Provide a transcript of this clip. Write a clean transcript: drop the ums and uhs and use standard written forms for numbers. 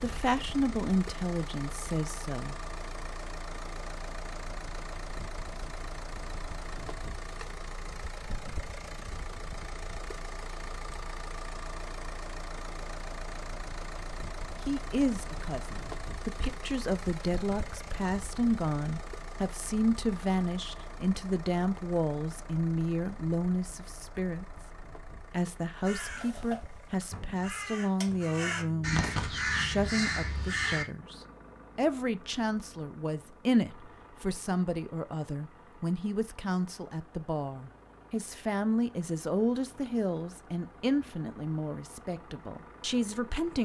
The fashionable intelligence says so. He is a cousin. The pictures of the Dedlocks past and gone have seemed to vanish into the damp walls in mere lowness of spirits, as the housekeeper has passed along the old rooms, shutting up the shutters. Every chancellor was in it for somebody or other when he was counsel at the bar. His family is as old as the hills and infinitely more respectable. She's repenting